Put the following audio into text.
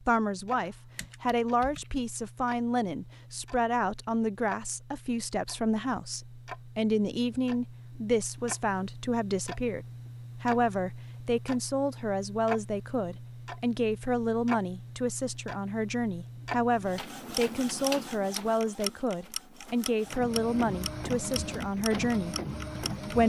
Farmer's wife had a large piece of fine linen spread out on the grass a few steps from the house, and in the evening this was found to have disappeared. However, they consoled her as well as they could, and gave her a little money to assist her on her journey. When